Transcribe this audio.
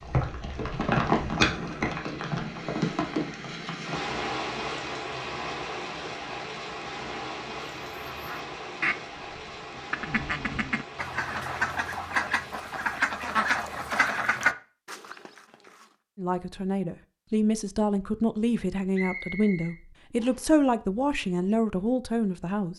Like a tornado. Mrs. Darling could not leave it hanging out the window. It looked so like the washing and lowered the whole tone of the house.